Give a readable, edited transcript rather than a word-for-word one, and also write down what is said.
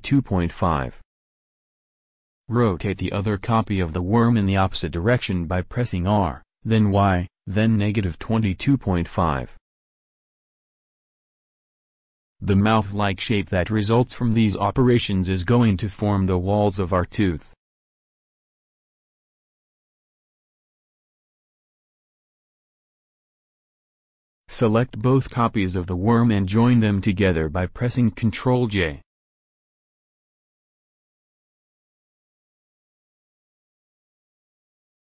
2.5. Rotate the other copy of the worm in the opposite direction by pressing R, then Y, then -22.5. The mouth-like shape that results from these operations is going to form the walls of our tooth. Select both copies of the worm and join them together by pressing Ctrl-J.